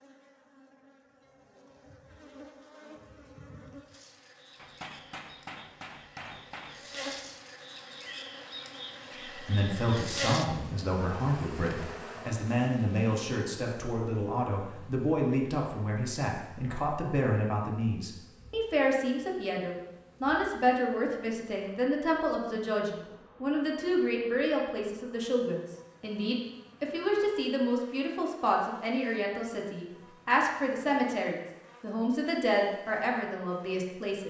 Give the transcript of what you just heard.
and then fell to sobbing as though her heart would break. As the man in the mail shirt stepped toward little Otto, the boy leaped up from where he sat and caught the Baron about the knees. "Many fair scenes of Yedo. None is better worth visiting than the Temple of Zojoji, one of the 2 great burial places of the Shoguns. Indeed, if you wish to see the most beautiful spots of any Oriental city, ask for the cemeteries. The homes of the dead are ever the loveliest places."